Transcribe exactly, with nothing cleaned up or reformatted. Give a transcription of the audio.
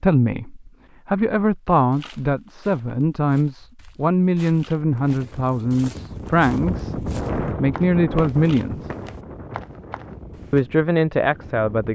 Tell me, have you ever thought that seven times one million seven hundred thousand francs make nearly twelve millions? He was driven into exile by the